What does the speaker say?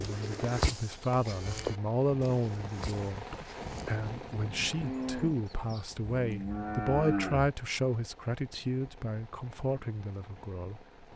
When the gas of his father left him all alone in the world, and when she too passed away, the boy tried to show his gratitude by comforting the little girl,